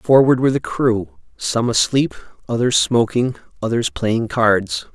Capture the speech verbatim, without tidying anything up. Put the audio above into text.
Forward were the crew, some asleep, others smoking, others playing cards.